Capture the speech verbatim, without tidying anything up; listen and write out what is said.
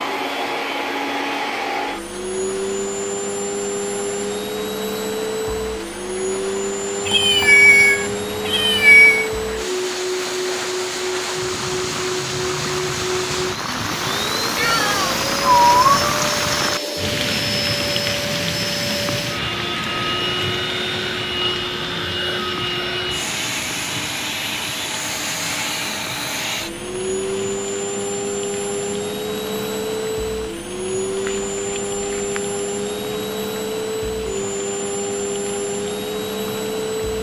(no speech)